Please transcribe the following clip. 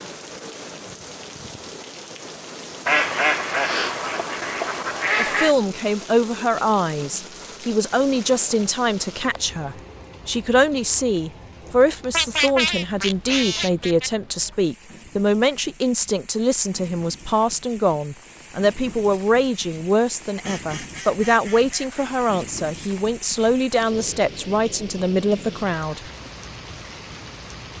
A film came over her eyes. He was only just in time to catch her. She could only see, for if Mr. Thornton had indeed made the attempt to speak, the momentary instinct to listen to him was past and gone, and their people were raging worse than ever. But without waiting for her answer, he went slowly down the steps right into the middle of the crowd.